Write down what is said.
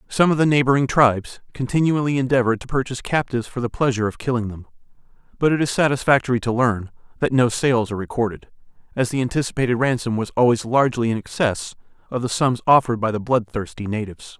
Some of the neighboring tribes continually endeavored to purchase captives for the pleasure of killing them, but it is satisfactory to learn that no sales are recorded, as the anticipated ransom was always largely in excess of the sums offered by the bloodthirsty natives.